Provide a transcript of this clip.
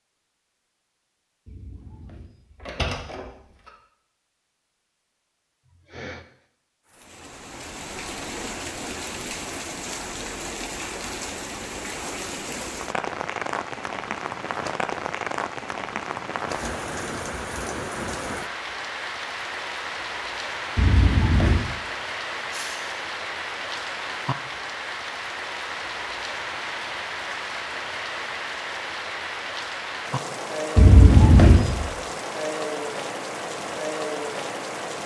(no speech)